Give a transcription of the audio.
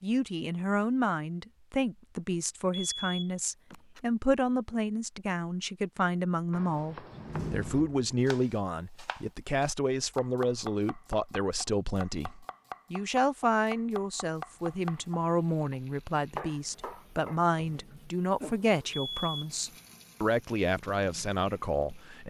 Beauty in her own mind thanked the beast for his kindness, and put on the plainest gown she could find among them all. Their food was nearly gone, yet the castaways from the Resolute thought there was still plenty. "You shall find yourself with him tomorrow morning," replied the beast. "But mind, do not forget your promise." "Directly after I have sent out a call,